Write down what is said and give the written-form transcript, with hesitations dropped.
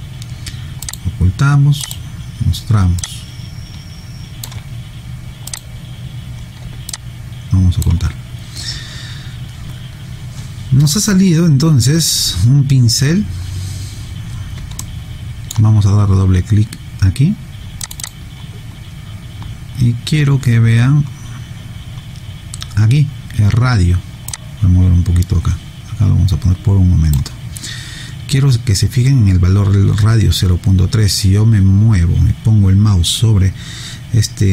Ocultamos, mostramos. Vamos a ocultar. Nos ha salido entonces un pincel. Vamos a dar doble clic aquí. Y quiero que vean aquí el radio. Voy a mover un poquito acá. Acá lo vamos a poner por un momento. Quiero que se fijen en el valor del radio 0.3. Si yo me muevo, me pongo el mouse sobre este